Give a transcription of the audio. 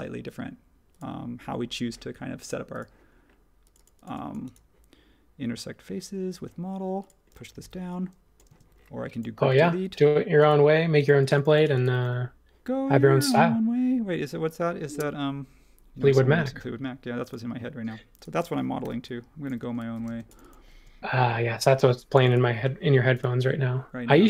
slightly different how we choose to kind of set up our intersect faces with model. Push this down, or I can do group delete. Do it your own way. Make your own template and have your own style. Way. Wait, is it what's that? Is that Fleetwood Mac? Fleetwood Mac. Yeah, that's what's in my head right now. So that's what I'm modeling to. I'm gonna go my own way. Yes, that's what's playing in my head, in your headphones right now. I